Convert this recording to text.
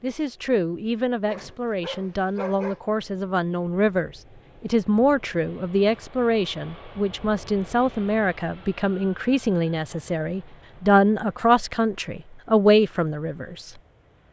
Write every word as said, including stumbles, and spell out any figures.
This is true even of exploration done along the courses of unknown rivers. It is more true of the exploration, which must in South America become increasingly necessary, done across country, away from the rivers.